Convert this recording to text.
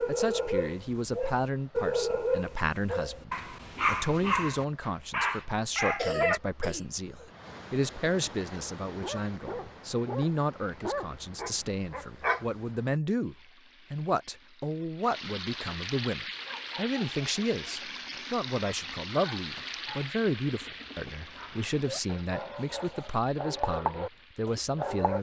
At such period he was a pattern parson and a pattern husband, atoning to his own conscience for past shortcomings by present zeal. It is parish business about which I am going, so it need not irk his conscience to stay in for me. What would the men do? And what, oh what would become of the women? I really think she is, not what I should call lovely, but very beautiful. Partner, we should have seen that, mixed with the pride of his poverty, there was some feeling of